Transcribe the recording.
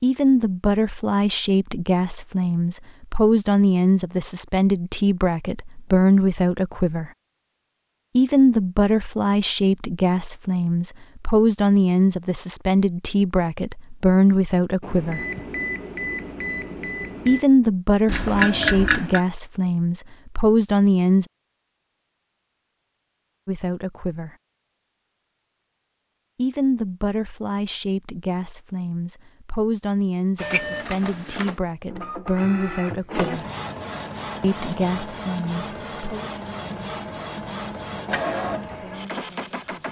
Even the butterfly-shaped gas flames posed on the ends of the suspended T-bracket burned without a quiver. Even the butterfly-shaped gas flames posed on the ends of the suspended T-bracket burned without a quiver. Even the butterfly-shaped gas flames posed on the ends without a quiver. Even the butterfly-shaped gas flames posed on the ends of the suspended T-bracket burned without a quiver. Shaped gas flames